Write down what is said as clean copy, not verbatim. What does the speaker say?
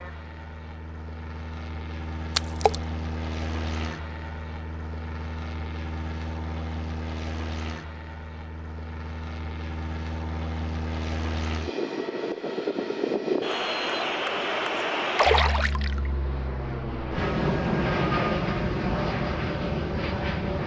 (no speech)